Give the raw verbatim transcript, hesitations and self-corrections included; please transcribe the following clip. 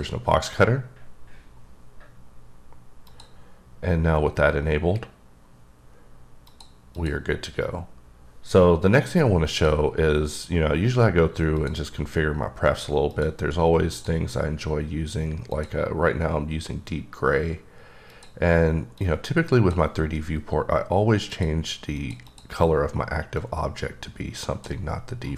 There's no box cutter. And now with that enabled, we are good to go. So the next thing I want to show is, you know, usually I go through and just configure my prefs a little bit. There's always things I enjoy using, like uh, right now I'm using deep gray. And, you know, typically with my three D viewport, I always change the color of my active object to be something not the default.